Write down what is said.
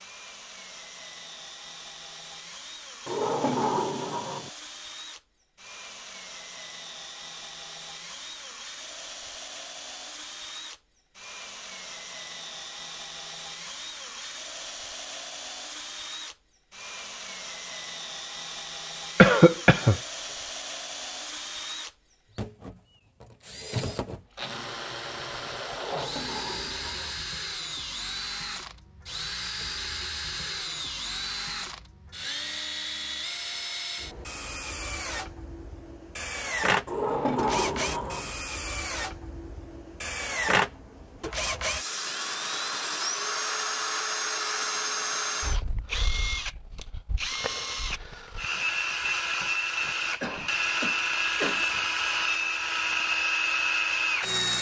(no speech)